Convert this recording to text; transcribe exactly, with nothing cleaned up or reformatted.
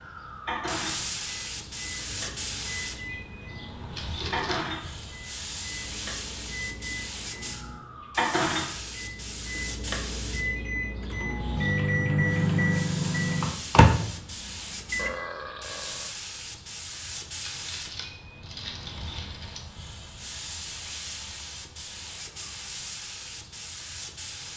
(no speech)